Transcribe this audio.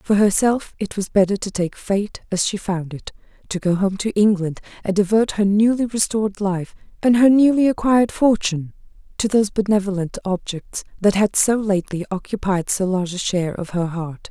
For herself, it was better to take fate as she found it, to go home to England and devote her newly restored life and her newly acquired fortune to those benevolent objects that had so lately occupied so large a share of her heart.